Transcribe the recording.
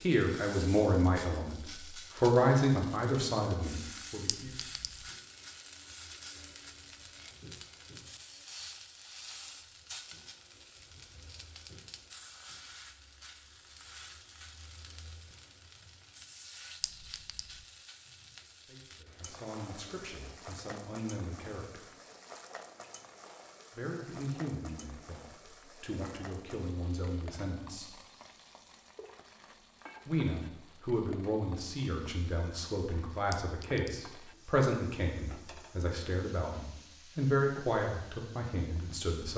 Here I was more in my element, for rising on either side of me were the huge... I saw an inscription on some unknown character. Very inhuman, you may have thought, to want to go killing one's own descendants. Weena, who had been rolling a sea urchin down the sloping glass of a case, presently came, as I stared about me, and very quietly took my hand and stood beside me.